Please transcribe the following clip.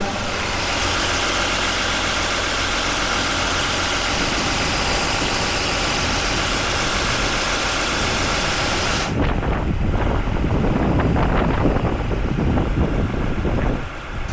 (no speech)